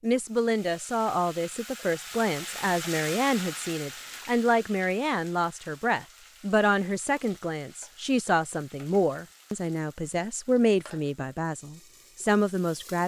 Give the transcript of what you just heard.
Miss Belinda saw all this at the first glance, as Marianne had seen it, and like Marianne lost her breath. But on her second glance, she saw something more. The I now possess were made for me by Basil. Some of the most gratifying